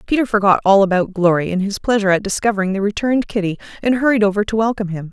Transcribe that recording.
Peter forgot all about Glory in his pleasure at discovering the returned kitty and hurried over to welcome him.